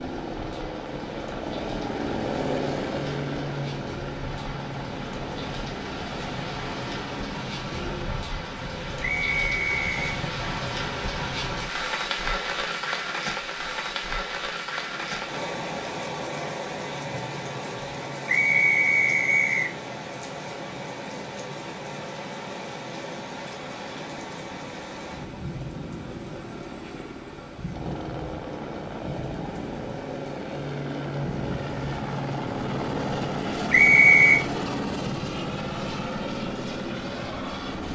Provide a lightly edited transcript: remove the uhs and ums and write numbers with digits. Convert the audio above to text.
(no speech)